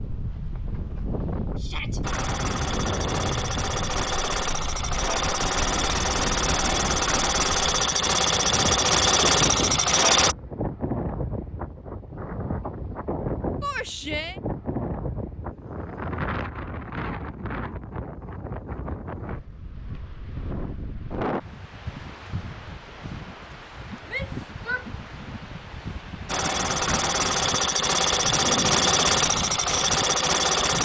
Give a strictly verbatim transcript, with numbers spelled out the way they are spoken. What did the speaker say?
Shit! Shit!